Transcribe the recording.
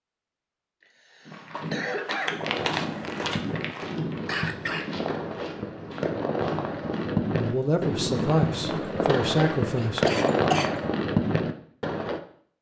Will never suffice for a sacrifice.